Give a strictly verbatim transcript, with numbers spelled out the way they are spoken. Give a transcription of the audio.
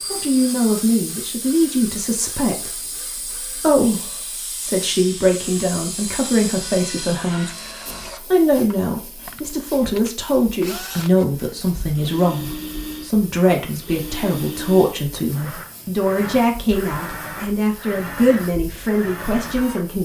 What do you know of me that should lead you to suspect?" "Oh," said she, breaking down and covering her face with her hands, "I know now. Mister Thornton has told you." "I know that something is wrong. Some dread must be a terrible torture to her." Dora Jack came out, and after a good many friendly questions and